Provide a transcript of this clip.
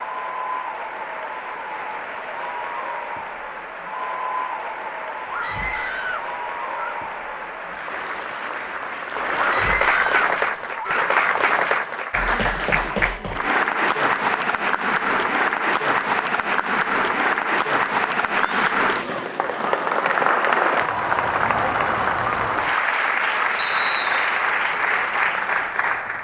(no speech)